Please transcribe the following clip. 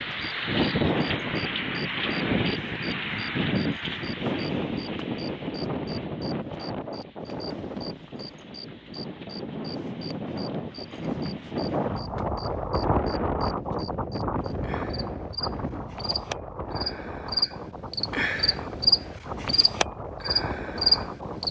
(no speech)